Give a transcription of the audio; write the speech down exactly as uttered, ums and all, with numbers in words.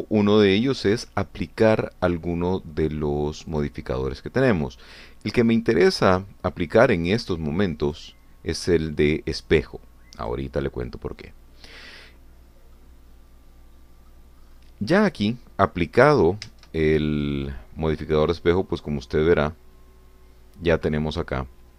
Uno de ellos es aplicar alguno de los modificadores que tenemos. El que me interesa aplicar en estos momentos es el de espejo. Ahorita le cuento por qué. Ya aquí, aplicado el modificador de espejo, pues como usted verá, ya tenemos acá